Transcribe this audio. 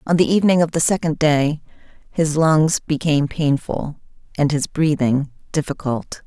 On the evening of the second day, his lungs became painful and his breathing difficult.